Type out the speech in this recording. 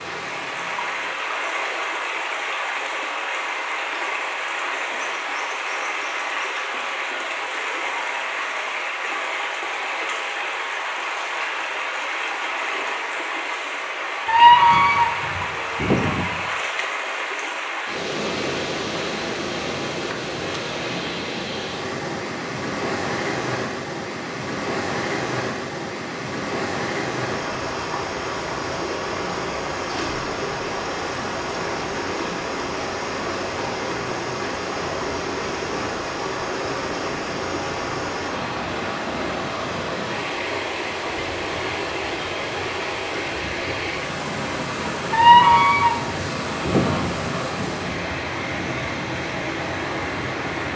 (no speech)